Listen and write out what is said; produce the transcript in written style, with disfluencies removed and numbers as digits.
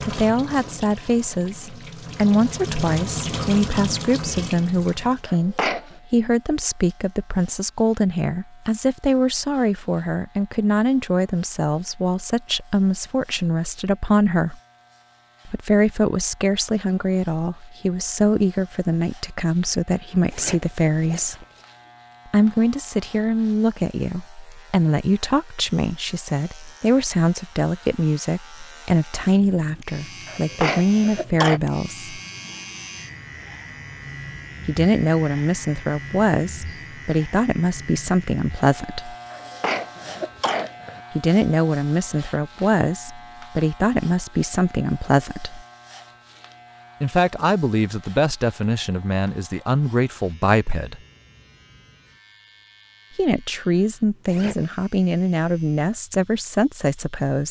but they all had sad faces, and once or twice, when he passed groups of them who were talking, he heard them speak of the Princess Goldenhair, as if they were sorry for her and could not enjoy themselves while such a misfortune rested upon her. But Fairyfoot was scarcely hungry at all. He was so eager for the night to come so that he might see the fairies. "I'm going to sit here and look at you, and let you talk to me," she said. They were sounds of delicate music and of tiny laughter, like the ringing of fairy bells. He didn't know what a misanthrope was, but he thought it must be something unpleasant. In fact, I believe that the best definition of man is the ungrateful biped. Looking at trees and things and hopping in and out of nests ever since, I suppose.